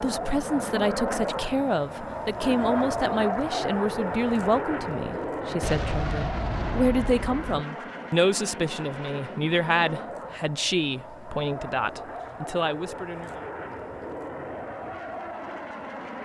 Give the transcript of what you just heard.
Those presents that I took such care of, that came almost at my wish and were so dearly welcome to me, she said, trembling. Where did they come from? No suspicion of me. Neither had she, pointing to Dot, until I whispered in her ear.